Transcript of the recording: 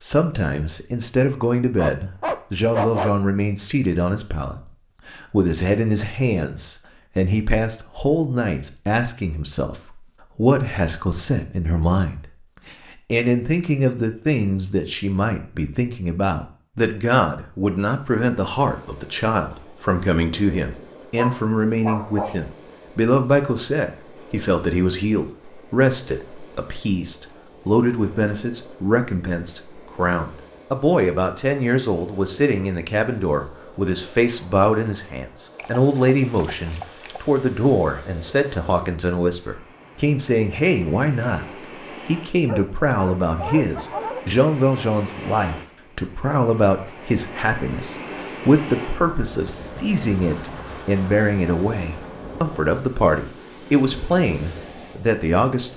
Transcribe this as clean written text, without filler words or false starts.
Sometimes, instead of going to bed, Jean Valjean remained seated on his pallet, with his head in his hands, and he passed whole nights asking himself: "What has Cosette in her mind?" and in thinking of the things that she might be thinking about, that God would not prevent the heart of the child from coming to him, and from remaining with him. Beloved by Cosette, he felt that he was healed, rested, appeased, loaded with benefits, recompensed, crowned. A boy about 10 years old was sitting in the cabin door with his face bowed in his hands. An old lady motioned toward the door and said to Hawkins in a whisper, came saying, "Hey, why not?" He came to prowl about his, Jean Valjean's life, to prowl about his happiness, with the purpose of seizing it and bearing it away. Comfort of the party. It was plain that the august